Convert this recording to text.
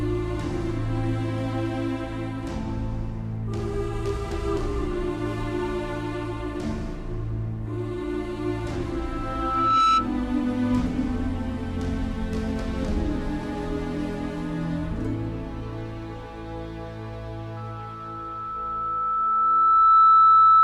(no speech)